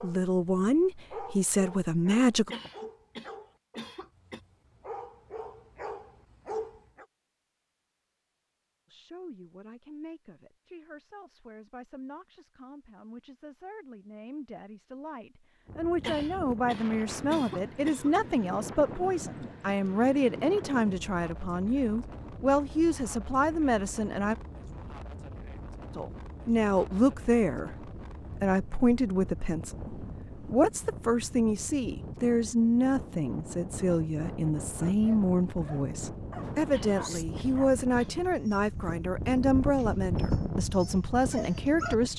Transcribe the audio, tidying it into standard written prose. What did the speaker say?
"Little one," he said with a magical... show you what I can make of it. She herself swears by some noxious compound which is absurdly named Daddy's Delight, and which I know by the mere smell of it, it is nothing else but poison. I am ready at any time to try it upon you. Well, Hughes has supplied the medicine, and I... Now, look there. And I pointed with a pencil. What's the first thing you see? There's nothing, said Celia in the same mournful voice. Evidently, he was an itinerant knife grinder and umbrella mender. This told some pleasant and characteristic